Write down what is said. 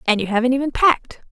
And you haven't even packed.